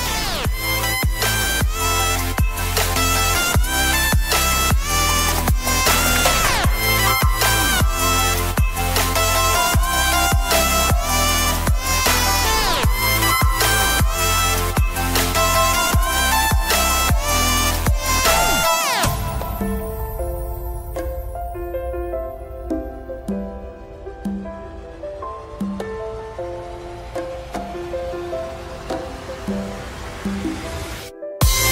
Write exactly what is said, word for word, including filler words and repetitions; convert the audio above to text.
(no speech)